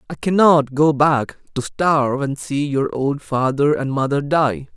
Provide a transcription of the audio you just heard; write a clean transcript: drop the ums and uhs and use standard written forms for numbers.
I cannot go back to starve and see your old father and mother die.